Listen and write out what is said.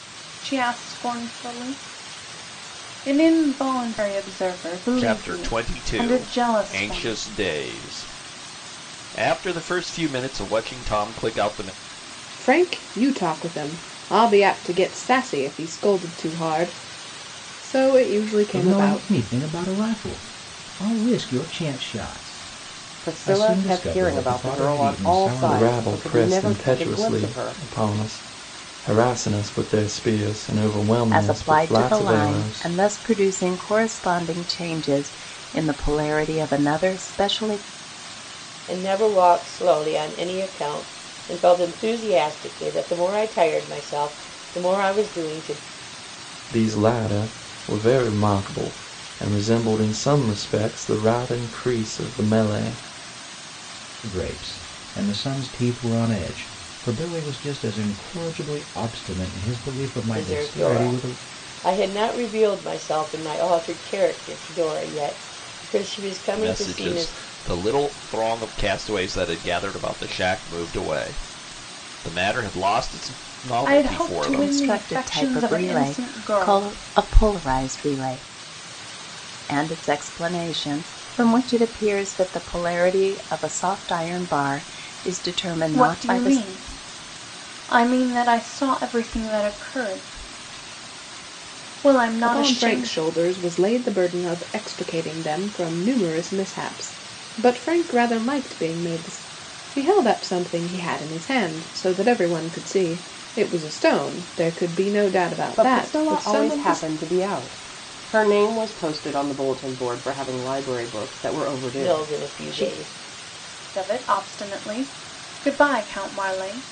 she asked scornfully. An involuntary observer believed Chapter 22, under jealous Anxious Days. After the first few minutes of watching Tom click out the... Frank, you talk with him. I'll be apt to get sassy if he's scolded too hard. So it usually came about. Anything about a rifle. I'll risk your chance shots. Priscilla kept hearing about the girl on all sides. The rabble pressed impetuously upon us, harassing us with their spears and overwhelming us with flats of arrows, and thus producing corresponding changes in the polarity of another specially. And never walked slowly on any account, and felt enthusiastically that the more I tired myself, the more I was doing to. These latter were very remarkable, and resembled in some respects the rout and crease of the melee. Grapes, and the son's teeth were on edge, for Billy was just as incorrigibly obstinate in his belief of my dexterity with a... I had not revealed myself in my altered character to Dora yet, because she was coming to see Miss... The little throng of castaways that had gathered about the shack moved away. The matter had lost its novelty for them. I had hoped to win the affections of an innocent girl. Called a polarized relay. And its explanation, from which it appears that the polarity of a soft iron bar is determined not by the... What do you mean? I mean that I saw everything that occurred. Well, I'm not ashamed. Upon Frank's shoulders was laid the burden of extricating them from numerous mishaps. But Frank rather liked being made this. He held up something he had in his hand, so that everyone could see. It was a stone, there could be no doubt about that. But Priscilla always happened to be out. Her name was posted on the bulletin board for having library books that were overdue. Bills in a few days. Of it obstinately. Goodbye, Count Marley.